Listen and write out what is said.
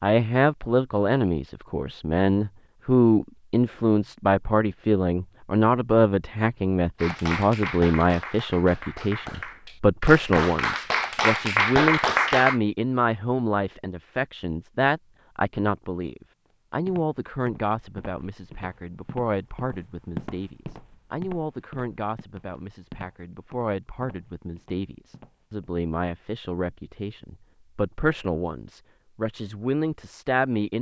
I have political enemies, of course, men who, influenced by party feeling, are not above attacking methods and possibly my official reputation, but personal ones, just as willing to stab me in my home life and affections, that I cannot believe. I knew all the current gossip about Mrs. Packard before I had parted with Miss Davies. Possibly my official reputation, but personal ones, wretches willing to stab me in